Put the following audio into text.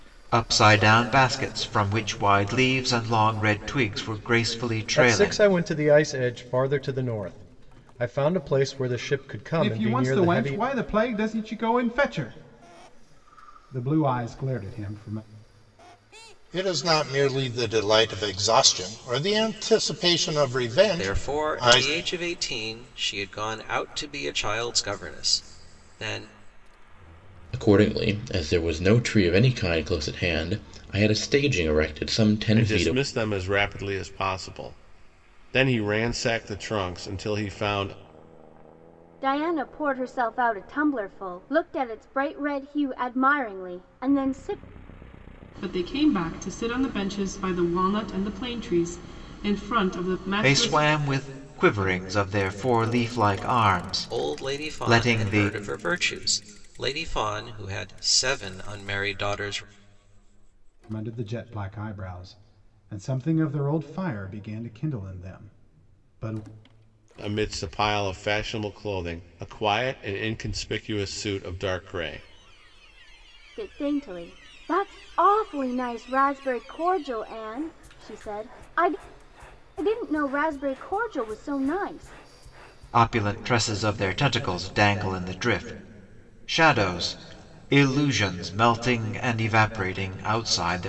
upside-down baskets from which wide leaves and long red twigs were gracefully trailing. At 6 I went to the ice edge farther to the north. I found a place where the ship could come and be near the heavy... If you wants the wench, why the plague doesn't you go and fetch her? The blue eyes glared at him from... It is not merely the delight of exhaustion or the anticipation of revenge. Therefore, at the age of 18, she had gone out to be a child's governess. Then... Accordingly, as there was no tree of any kind close at hand, I had a staging erected some 10 feet... And dismissed them as rapidly as possible. Then he ransacked the trunks until he found... Diana poured herself out a tumblerful, looked at its bright red hue admiringly, and then sipped... But they came back to sit on the benches by the walnut and the plane trees in front of the mattress. They swam with quiverings of their 4 leaf-like arms, old Lady Fawn letting had heard of her virtues. Lady Fawn, who had 7 unmarried daughters, under the jet-black eyebrows, and something of their old fire began to kindle in them. But amidst a pile of fashionable clothing, a quiet and inconspicuous suit of dark gray. Daintily. That's awfully nice raspberry cordial, Anne, she said. I didn't know raspberry cordial was so nice. Opulent tresses of their tentacles dangle in the drift. Shadows, illusions melting and evaporating outside